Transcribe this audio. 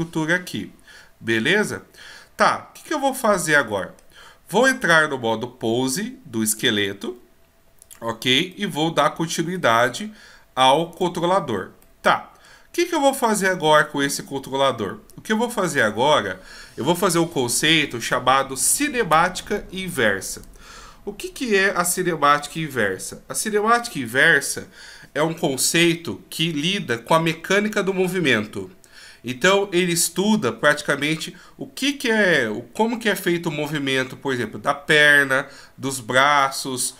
estrutura aqui. Beleza? Tá, o que eu vou fazer agora? Vou entrar no modo Pose do esqueleto, ok? E vou dar continuidade ao controlador. Tá. O que eu vou fazer agora com esse controlador? O que eu vou fazer agora, eu vou fazer um conceito chamado cinemática inversa. O que é a cinemática inversa? A cinemática inversa é um conceito que lida com a mecânica do movimento. Então, ele estuda praticamente como que é feito o movimento, por exemplo, da perna, dos braços,